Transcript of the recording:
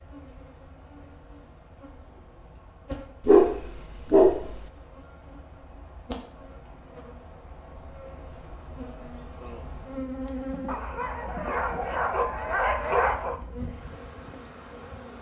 So